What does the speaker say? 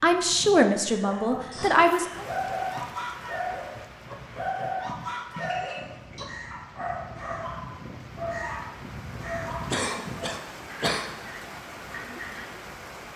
I'm sure, Mr. Bumble, that I was...